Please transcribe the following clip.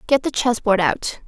Get the chessboard out.